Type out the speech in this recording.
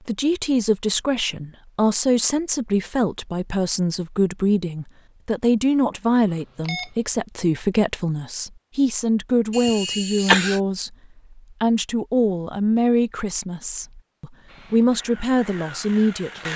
The duties of discretion are so sensibly felt by persons of good breeding that they do not violate them except through forgetfulness. Peace and goodwill to you and yours, and to all a Merry Christmas. We must repair the loss immediately.